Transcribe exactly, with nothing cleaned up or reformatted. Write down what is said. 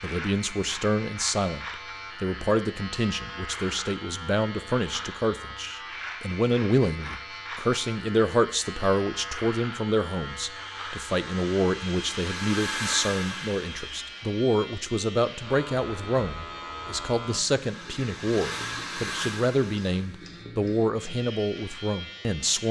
The Libyans were stern and silent. They were part of the contingent which their state was bound to furnish to Carthage, and went unwillingly, cursing in their hearts the power which tore them from their homes, to fight in a war in which they had neither concern nor interest. The war which was about to break out with Rome is called the Second Punic War, but it should rather be named the War of Hannibal with Rome, and sworn